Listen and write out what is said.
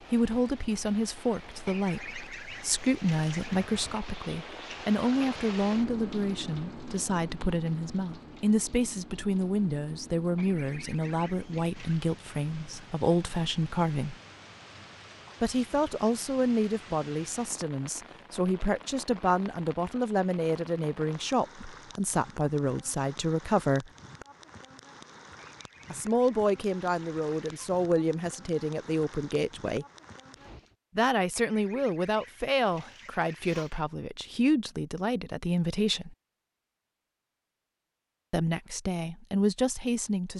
He would hold a piece on his fork to the light, scrutinize it microscopically, and only after long deliberation decide to put it in his mouth. In the spaces between the windows there were mirrors in elaborate white and gilt frames of old-fashioned carving. But he felt also in need of bodily sustenance, so he purchased a bun and a bottle of lemonade at a neighbouring shop and sat by the roadside to recover. A small boy came down the road and saw William hesitating at the open gateway. "That I certainly will, without fail," cried Fyodor Pavlovich, hugely delighted at the invitation. Them next day, and was just hastening to